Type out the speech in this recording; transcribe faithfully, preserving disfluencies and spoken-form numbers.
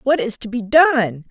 What is to be done?